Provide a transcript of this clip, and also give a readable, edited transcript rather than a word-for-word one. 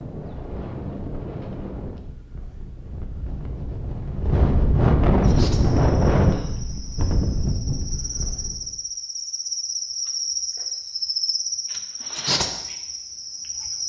(no speech)